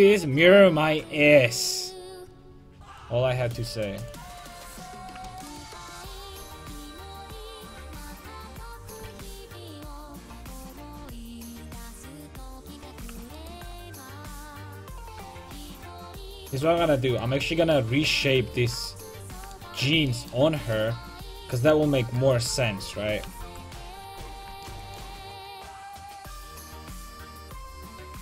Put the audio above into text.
Please mirror my ass. All I had to say. This is what I'm gonna do. I'm actually gonna reshape these jeans on her, because that will make more sense, right?